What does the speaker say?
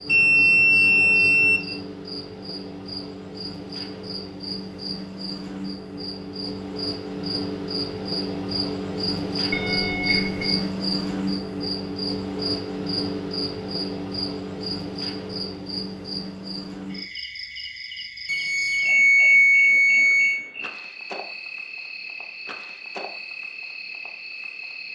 (no speech)